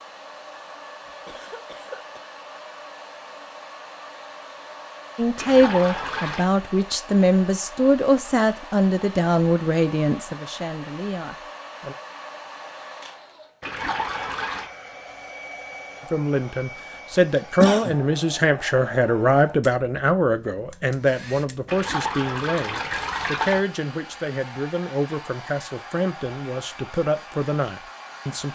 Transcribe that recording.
Table about which the members stood or sat under the downward radiance of a chandelier. From Linton said that Colonel and Mrs. Hampshire had arrived about an hour ago, and that one of the horses being lame, the carriage in which they had driven over from Castle Frampton was to put up for the night. And some